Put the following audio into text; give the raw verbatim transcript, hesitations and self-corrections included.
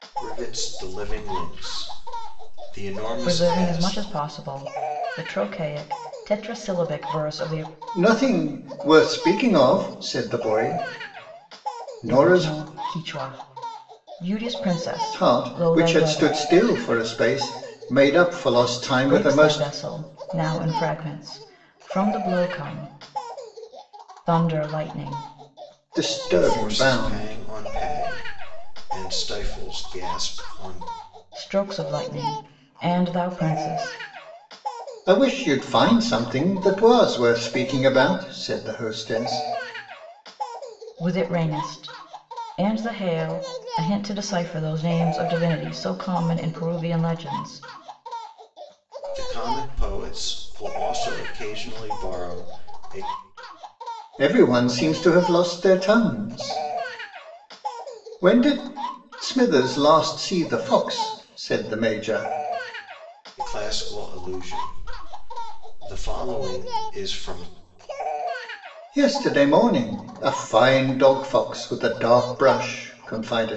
rivets the living links. The enormous Preserving as much as possible the trochaic, tetrasyllabic verse of the... Nothing worth speaking of, said the boy. Nora's Quichua. Judy's princess, heart, which had stood still for a space, made up for lost time with the most... vessel, now in fragments. From the blow come thunder, lightning. Disturbing bound. Pang on pang, and stifles gasp on... strokes of lightning, and thou princess. I wish you'd find something that was worth speaking about, said the hostess. With it rainest, and the hail, a hint to decipher those names of divinities so common in Peruvian legends. The comic poets will also occasionally borrow a... Everyone seems to have lost their tongues. When did Smithers last see the fox? Said the Major. A classical allusion. The following is from... Yesterday morning, a fine dog fox with a dark brush, confided